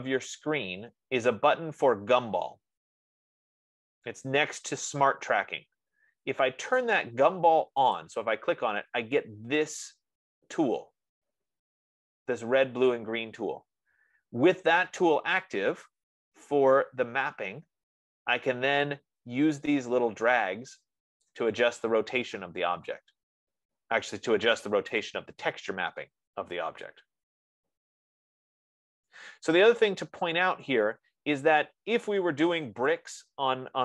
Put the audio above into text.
your screen is a button for Gumball. It's next to Smart Tracking. If I turn that Gumball on, so if I click on it, I get this tool, this red, blue, and green tool. With that tool active for the mapping, I can then use these little drags to adjust the rotation of the object. Actually, to adjust the rotation of the texture mapping of the object. So the other thing to point out here is that if we were doing bricks on